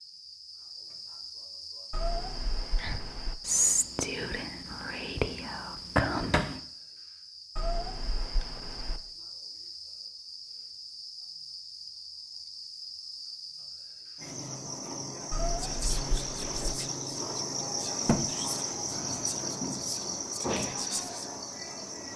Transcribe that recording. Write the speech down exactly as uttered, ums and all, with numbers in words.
Student Radio, come.